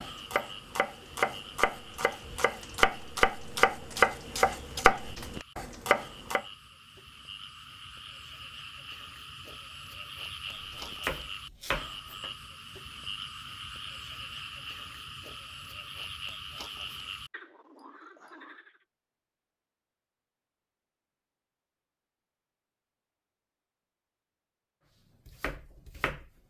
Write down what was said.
(no speech)